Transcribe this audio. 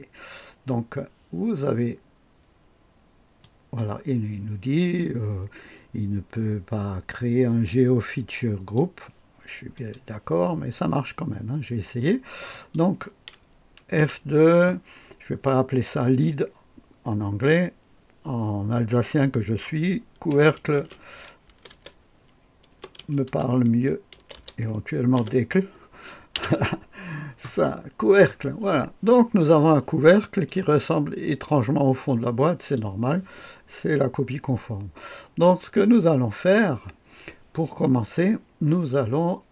Donc, vous avez... Voilà, il nous dit il ne peut pas créer un GeoFeature Group. Je suis bien d'accord, mais ça marche quand même, hein, j'ai essayé. Donc, F2, je ne vais pas appeler ça lead en anglais, en alsacien que je suis, couvercle me parle mieux, éventuellement décle. Ça, couvercle, voilà. Donc nous avons un couvercle qui ressemble étrangement au fond de la boîte, c'est normal, c'est la copie conforme. Donc ce que nous allons faire, pour commencer, nous allons